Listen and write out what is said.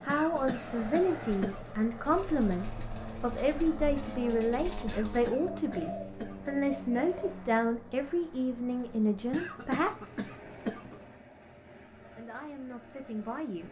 How are the civilities and compliments of every day to be related as they ought to be, unless noted down every evening in a journal, perhaps? And I am not sitting by you.